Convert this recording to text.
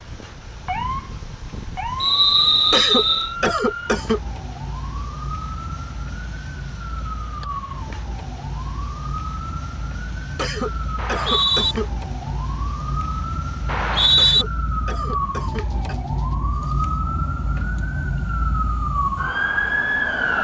(no speech)